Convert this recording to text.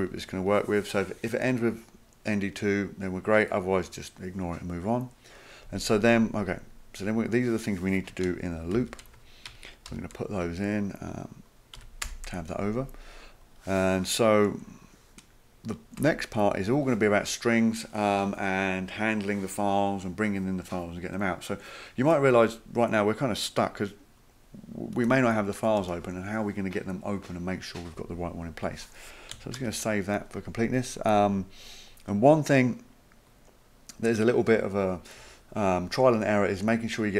group it's going to work with. So if it ends with ND2, then we're great, otherwise just ignore it and move on. And so then, okay, so then these are the things we need to do in a loop. We're going to put those in, tab that over. And so the next part is all going to be about strings and handling the files and bringing in the files and getting them out. So you might realize right now we're kind of stuck because we may not have the files open, and how are we going to get them open and make sure we've got the right one in place. So I'm just going to save that for completeness. And one thing, there's a little bit of a trial and error, is making sure you get